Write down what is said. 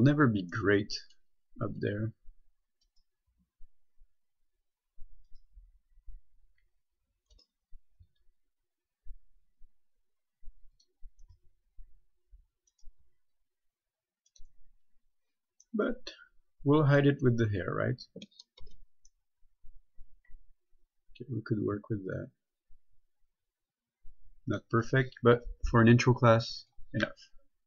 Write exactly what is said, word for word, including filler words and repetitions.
Never be great up there. But we'll hide it with the hair, right? Okay, we could work with that. Not perfect, but for an intro class, enough.